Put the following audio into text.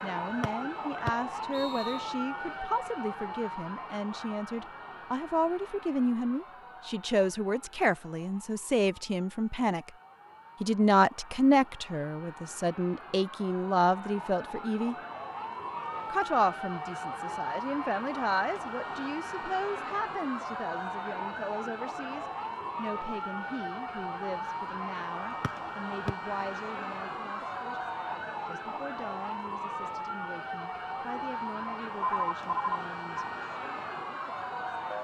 Now and then he asked her whether she could possibly forgive him, and she answered, "I have already forgiven you, Henry." She chose her words carefully, and so saved him from panic. He did not connect her with the sudden aching love that he felt for Evie. Cut off from decent society and family ties, what do you suppose happens to thousands of young fellows overseas? No pagan he who lives for the now and may be wiser than our philosophers. Just before dawn, he was assisted in waking by the abnormal reverberation of the winds.